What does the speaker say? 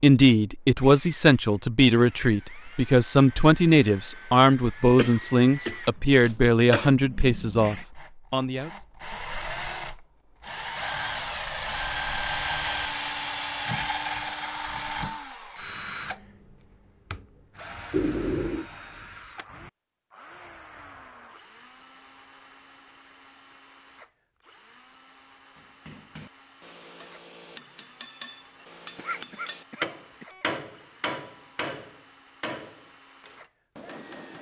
Indeed, it was essential to beat a retreat, because some 20 natives, armed with bows and slings, appeared barely 100 paces off. On the outs.